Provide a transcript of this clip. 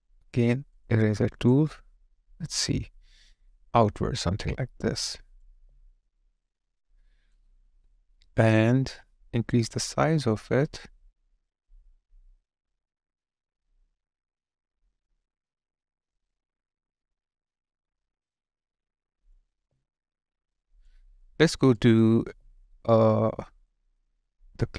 Again, eraser tool. Let's see, outward, something like this. And increase the size of it. Let's go to the